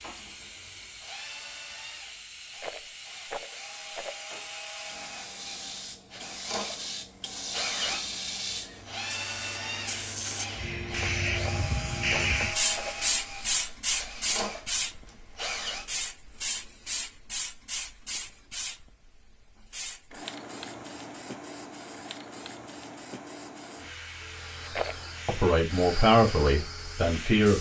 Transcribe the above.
Operate more powerfully than fear